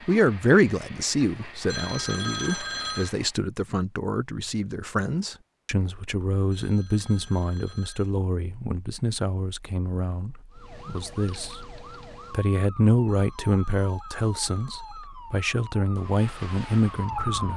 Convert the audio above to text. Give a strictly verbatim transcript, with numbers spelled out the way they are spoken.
"We are very glad to see you," said Alice and Lulu, as they stood at the front door to receive their friends. Which arose in the business mind of Mister Lorry when business hours came around was this, that he had no right to imperil Tellson's by sheltering the wife of an immigrant prisoner.